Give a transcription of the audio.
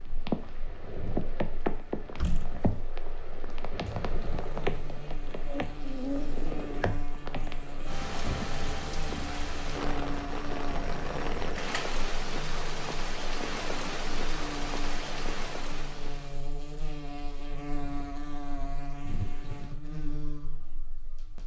(no speech)